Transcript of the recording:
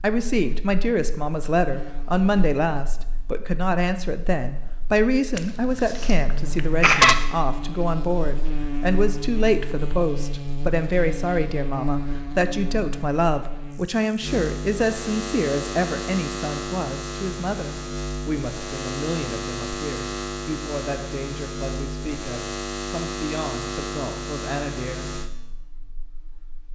I received my dearest mamma's letter on Monday last, but could not answer it then, by reason I was at camp to see the regiment off to go on board, and was too late for the post. But am very sorry, dear mamma, that you doubt my love, which I am sure is as sincere as ever any son's was to his mother. We must bring 1,000,000 of them up here, before that danger flood we speak of comes beyond the Gulf of Anadyr.